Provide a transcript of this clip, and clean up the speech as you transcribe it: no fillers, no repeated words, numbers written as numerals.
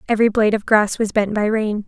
Every blade of grass was bent by rain.